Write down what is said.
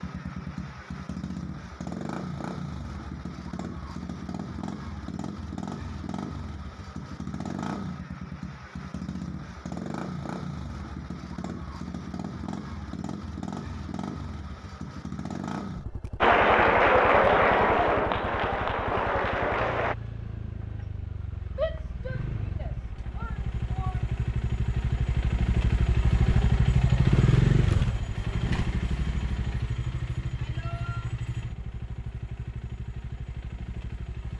(no speech)